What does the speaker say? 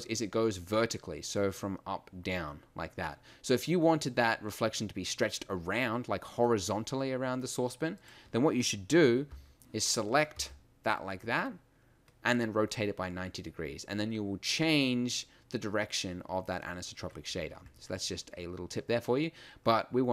is it goes vertically, so from up down like that. So if you wanted that reflection to be stretched around, like horizontally around the saucepan, then what you should do is select that like that and then rotate it by 90 degrees, and then you will change the direction of that anisotropic shader. So that's just a little tip there for you, but we want